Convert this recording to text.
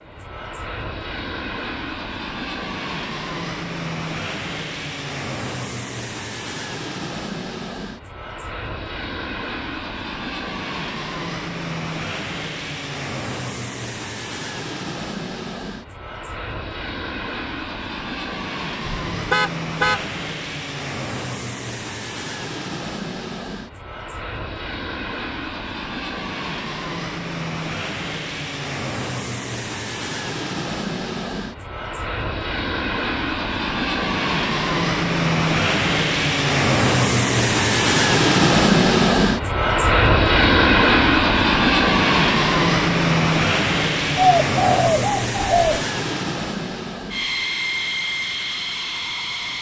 (no speech)